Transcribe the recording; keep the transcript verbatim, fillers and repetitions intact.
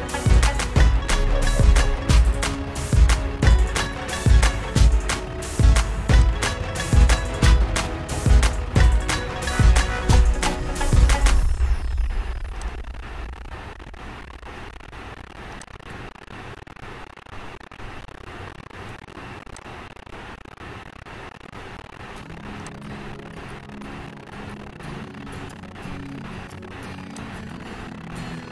(no speech)